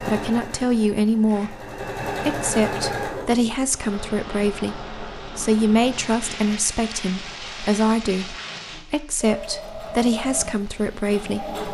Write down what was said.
but I cannot tell you any more, except that he has come through it bravely, so you may trust and respect him, as I do, except that he has come through it bravely,